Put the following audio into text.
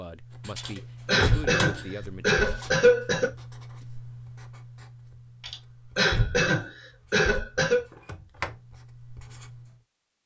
blood must be included with the other materials.